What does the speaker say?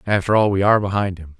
After all, we are behind him.